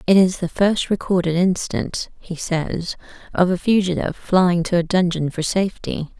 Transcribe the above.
It is the first recorded instance, he says, of a fugitive flying to a dungeon for safety.